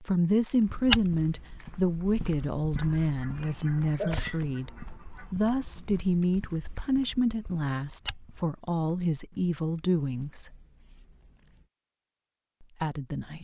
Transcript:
From this imprisonment, the wicked old man was never freed. Thus did he meet with punishment at last for all his evil doings," added the knight.